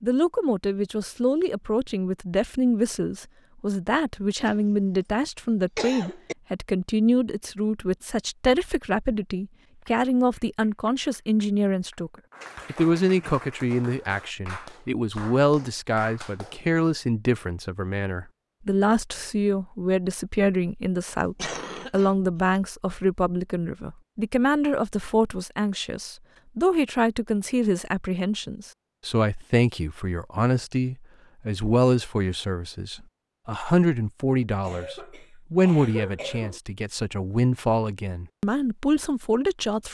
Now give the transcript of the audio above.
The locomotive, which was slowly approaching with deafening whistles, was that which, having been detached from the train, had continued its route with such terrific rapidity, carrying off the unconscious engineer and stoker. If there was any coquetry in the action, it was well disguised by the careless indifference of her manner. The last Sioux were disappearing in the south, along the banks of Republican River. The commander of the fort was anxious, though he tried to conceal his apprehensions. So I thank you for your honesty, as well as for your services. $140. When would he have a chance to get such a windfall again? The man pulled some folded charts